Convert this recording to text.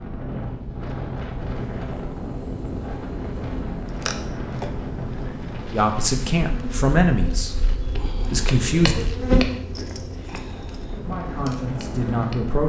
The opposite camp, from enemies, is confusing. My conscience did not reproach